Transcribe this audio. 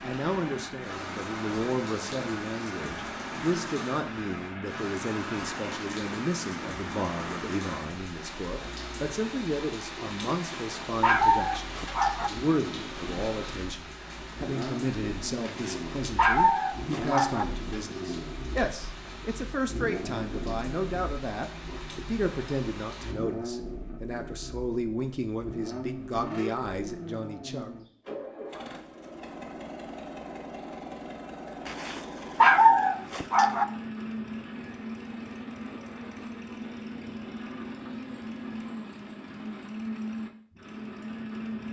I now understand that in the warm Rosetti language, this did not mean that there was anything specially reminiscent of the Bog of Avon in this book, but simply that it was a monstrous fine production, worthy of all attention. Having permitted himself this pleasantry, he passed on to business. "Yes, it's a first-rate time to buy, no doubt of that." Peter pretended not to notice, and after slowly winking one of his big goggly eyes at Johnny Chuck,